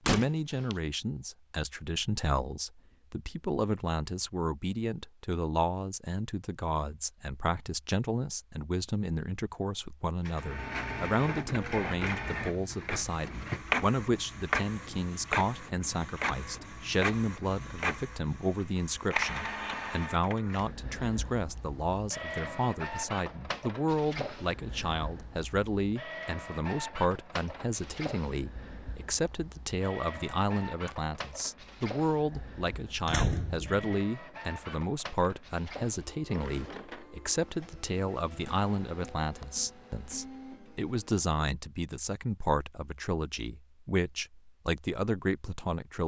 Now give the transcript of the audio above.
For many generations, as tradition tells, the people of Atlantis were obedient to the laws and to the gods, and practiced gentleness and wisdom in their intercourse with one another. Around the temple reigned the bulls of Poseidon, one of which the 10 kings caught and sacrificed, shedding the blood of the victim over the inscription, and vowing not to transgress the laws of their father Poseidon. The world, like a child, has readily, and for the most part unhesitatingly, accepted the tale of the island of Atlantis. The world, like a child, has readily, and for the most part unhesitatingly, accepted the tale of the island of Atlantis. It was designed to be the second part of a trilogy, which, like the other great Platonic trilogies,